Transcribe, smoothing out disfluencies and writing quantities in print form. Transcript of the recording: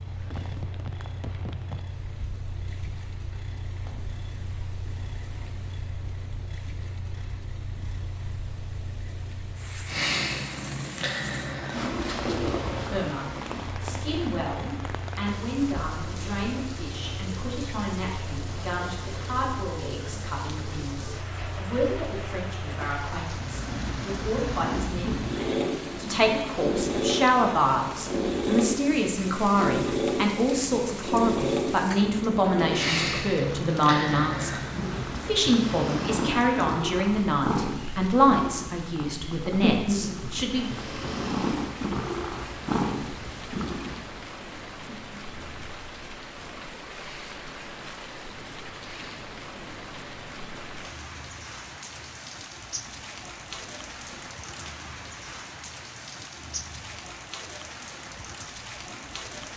Skin well, and when done, drain the fish and put it on a napkin, garnish with hard-boiled eggs cut into rings. Worthy of the French of our acquaintance, reported by his men to take a course of shower baths, a mysterious inquiry, and all sorts of horrible but needful abominations occur to the minor master. Fishing for them is carried on during the night, and lights are used with the nets. Should be